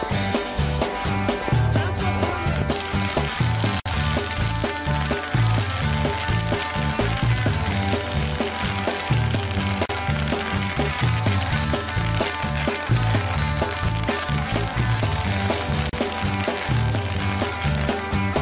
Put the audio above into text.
(no speech)